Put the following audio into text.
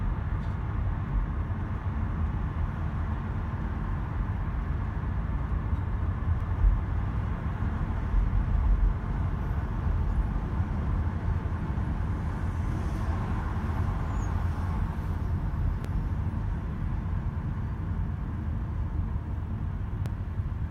(no speech)